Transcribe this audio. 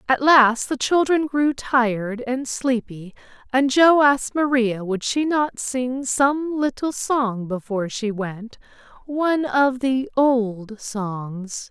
At last the children grew tired and sleepy, and Joe asked Maria would she not sing some little song before she went, one of the old songs.